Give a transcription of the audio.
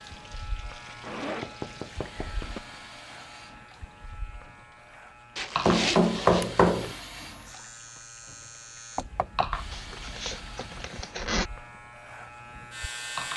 (no speech)